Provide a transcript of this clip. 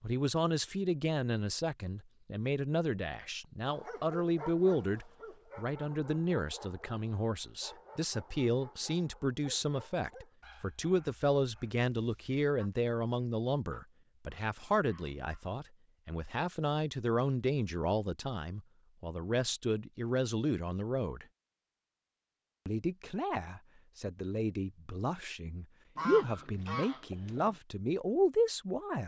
But he was on his feet again in a second, and made another dash, now utterly bewildered, right under the nearest of the coming horses. This appeal seemed to produce some effect, for two of the fellows began to look here and there among the lumber, but half-heartedly, I thought, and with half an eye to their own danger all the time, while the rest stood irresolute on the road. "Lady Clare," said the lady, blushing, "you have been making love to me all this while."